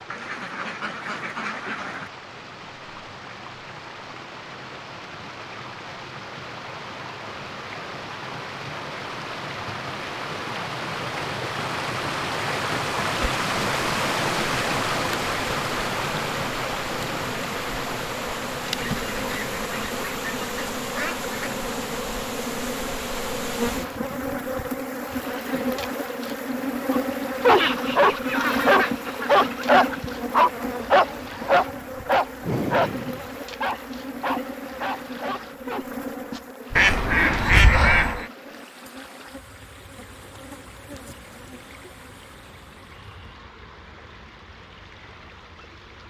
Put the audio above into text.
(no speech)